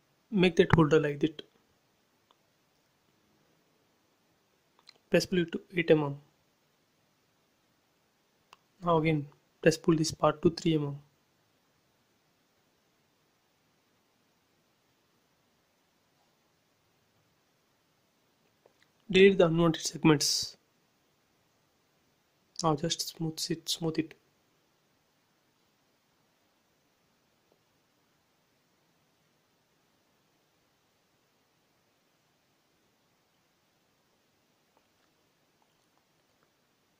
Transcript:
make that holder like that. Press pull it to 8 mm. Now again press pull this part to 3 mm. Delete the unwanted segments. Now just smooth it.